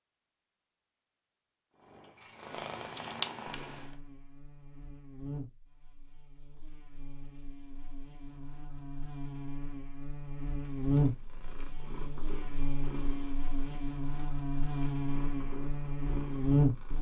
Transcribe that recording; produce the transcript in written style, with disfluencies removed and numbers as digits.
(no speech)